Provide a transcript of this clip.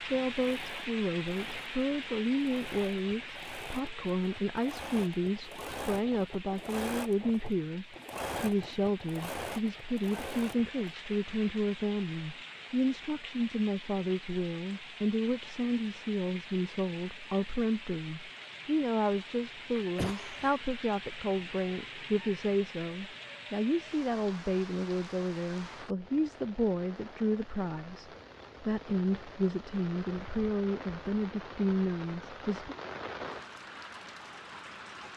sailboats or rowboats, herds or lenient waves, popcorn and ice cream booths sprang up about the little wooden pier. He was sheltered, he was pitied, he was encouraged to return to her family. The instructions in my father's will, under which Sandy Seal has been sold, are peremptory. You know I was just fooling. I'll took you off at Cold Branch, if you say so. Now you see that old babe in the woods over there? Well, he's the boy that drew the prize. That end was attained in the priory of Benedictine nuns.